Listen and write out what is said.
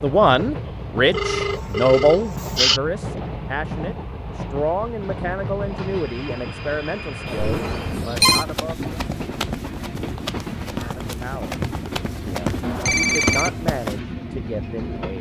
The one, rich, noble, vigorous, passionate, strong in mechanical ingenuity and experimental skills, but not above the power. He did not manage to get them paid.